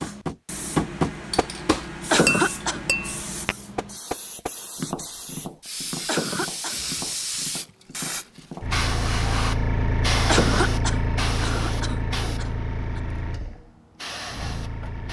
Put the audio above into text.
(no speech)